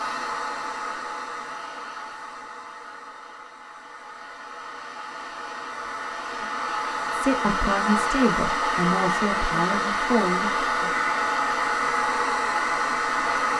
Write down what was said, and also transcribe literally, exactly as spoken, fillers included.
Sit upon his table and also a pile of food.